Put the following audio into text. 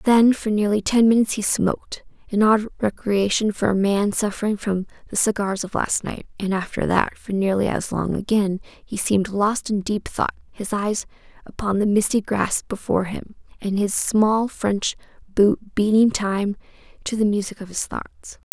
Then, for nearly 10 minutes he smoked, an odd recreation for a man suffering from the cigars of last night, and after that, for nearly as long again, he seemed lost in deep thought, his eyes upon the misty grass before him, and his small French boot beating time to the music of his thoughts.